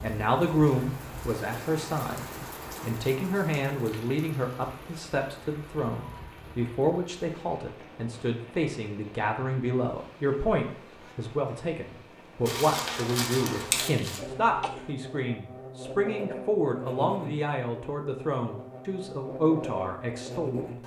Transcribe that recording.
And now the groom was at her side, and taking her hand was leading her up the steps to the throne, before which they halted and stood facing the gathering below. Your point is well taken, but what shall we do with him? Stop, he screamed, springing forward along the aisle toward the throne. Shoes of Otar extolled